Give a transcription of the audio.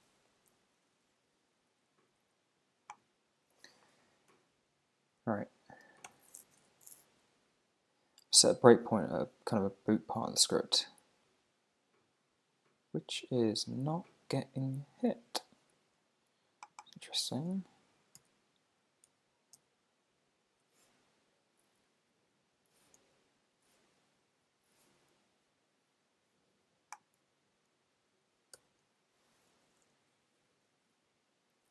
All right. Set a breakpoint at kind of a boot part of the script, which is not getting hit. Interesting.